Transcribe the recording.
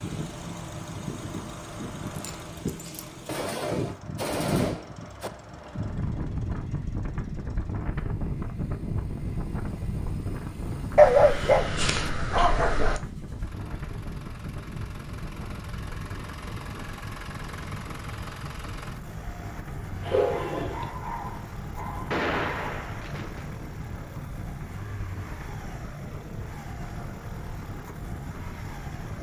(no speech)